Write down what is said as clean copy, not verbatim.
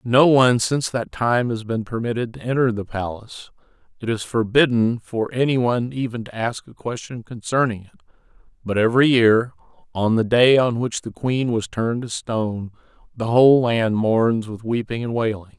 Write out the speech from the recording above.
No one since that time has been permitted to enter the palace. It is forbidden for anyone even to ask a question concerning it. But every year, on the day on which the queen was turned to stone, the whole land mourns with weeping and wailing.